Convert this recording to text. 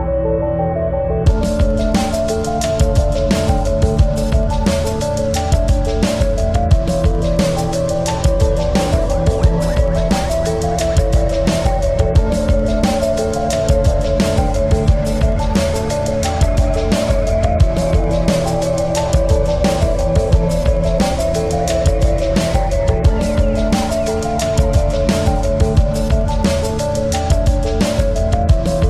(no speech)